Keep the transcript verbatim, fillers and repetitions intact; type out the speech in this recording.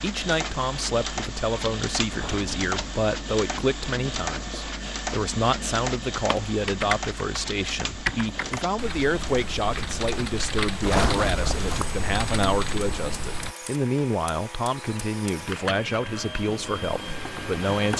Each night Tom slept with the telephone receiver to his ear, but though it clicked many times, there was not sound of the call he had adopted for his station. He, he found that the earthquake shock had slightly disturbed the apparatus, and it took them half an hour to adjust it. In the meanwhile, Tom continued to flash out his appeals for help, but no answer